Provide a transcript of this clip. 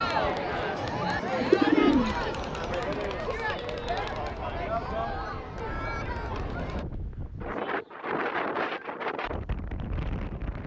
(no speech)